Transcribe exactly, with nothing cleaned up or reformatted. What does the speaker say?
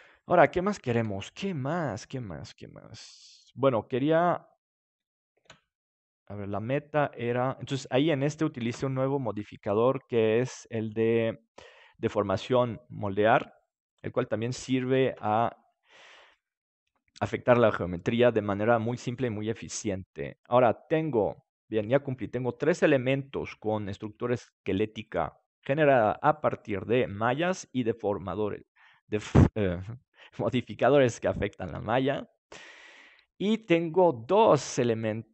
Ahora, ¿qué más queremos? ¿Qué más? ¿Qué más? ¿Qué más? Bueno, quería... A ver, la meta era... Entonces, ahí en este utilicé un nuevo modificador que es el de deformación moldear, el cual también sirve a afectar la geometría de manera muy simple y muy eficiente. Ahora, tengo... Bien, ya cumplí. Tengo tres elementos con estructura esquelética generada a partir de mallas y deformadores. De, eh, modificadores que afectan la malla. Y tengo dos elementos,